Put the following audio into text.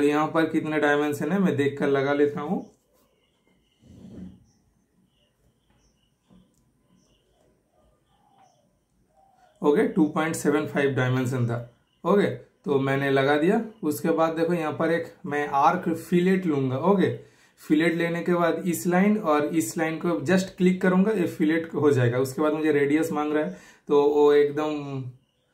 तो यहाँ पर कितने डायमेंशन है मैं देखकर लगा लेता हूं। ओके 2.75 डायमेंशन था। ओके तो मैंने लगा दिया। उसके बाद देखो यहाँ पर एक मैं आर्क फिलेट लूंगा। ओके फिलेट लेने के बाद इस लाइन और इस लाइन को जस्ट क्लिक करूंगा, ये फिलेट हो जाएगा। उसके बाद मुझे रेडियस मांग रहा है तो वो एकदम